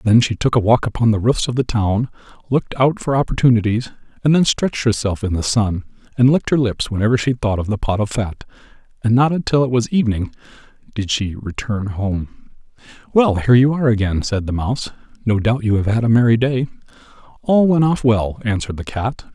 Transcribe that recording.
Then she took a walk upon the roofs of the town, looked out for opportunities, and then stretched herself in the sun, and licked her lips whenever she thought of the pot of fat. And not until it was evening did she return home. "Well, here you are again," said the Mouse. "No doubt you have had a merry day." "All went off well," answered the Cat.